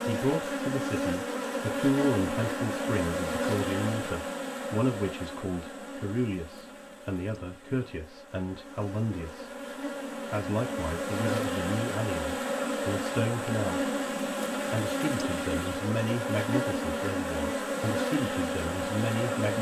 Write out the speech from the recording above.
He brought to the city a cool and plentiful springs of the Claudian water, one of which is called Caeruleus, and the other Curtius and Albundius, as likewise the river of the New Allium, and a stone canal, and distributed them into many magnificent reservoirs,